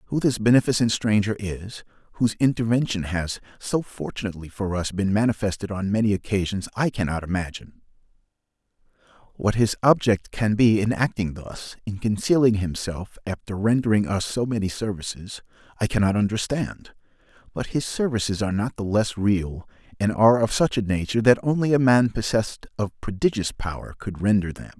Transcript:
who this beneficent stranger is, whose intervention has, so fortunately for us, been manifested on many occasions, I cannot imagine. What his object can be in acting thus, in concealing himself after rendering us so many services, I cannot understand. But his services are not the less real, and are of such a nature that only a man possessed of prodigious power could render them.